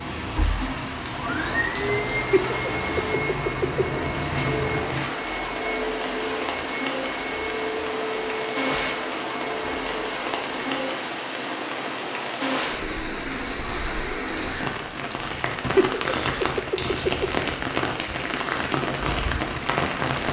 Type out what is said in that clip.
(no speech)